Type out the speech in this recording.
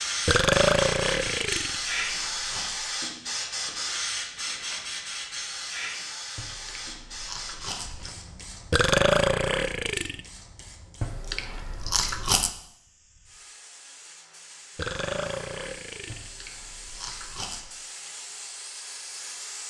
(no speech)